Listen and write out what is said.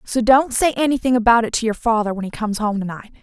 So don't say anything about it to your father when he comes home tonight.